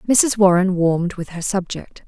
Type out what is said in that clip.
Mrs. Warren warmed with her subject.